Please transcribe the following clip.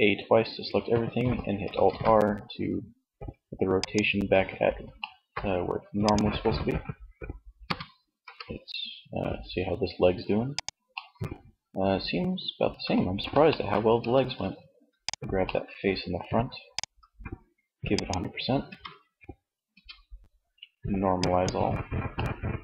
A twice to select everything, and hit Alt-R to put the rotation back at where it's normally supposed to be. Let's see how this leg's doing. Seems about the same. I'm surprised at how well the legs went. Grab that face in the front, give it 100%, normalize all.